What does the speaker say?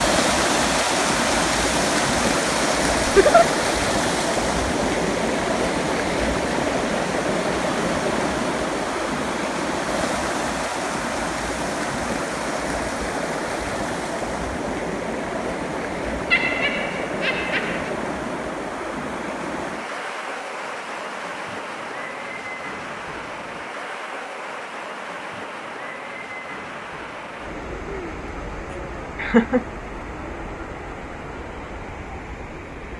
(no speech)